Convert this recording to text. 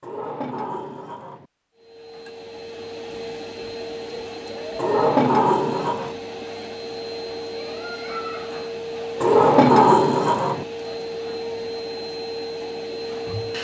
(no speech)